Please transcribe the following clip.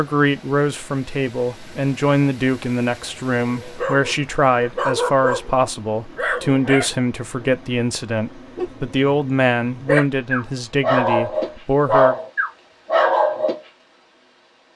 Marguerite rose from table and joined the Duke in the next room, where she tried, as far as possible, to induce him to forget the incident. But the old man, wounded in his dignity, bore her